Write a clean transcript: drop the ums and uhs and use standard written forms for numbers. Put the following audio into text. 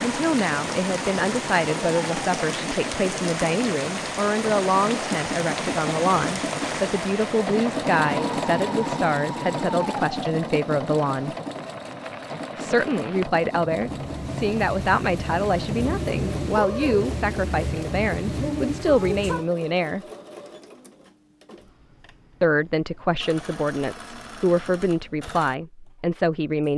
Until now, it had been undecided whether the supper should take place in the dining room or under a long tent erected on the lawn, but the beautiful blue sky, studded with stars, had settled the question in favor of the lawn. "Certainly," replied Albert, "seeing that without my title I should be nothing, while you, sacrificing the Baron, would still remain the millionaire." Third, then to question subordinates, who were forbidden to reply, and so he remained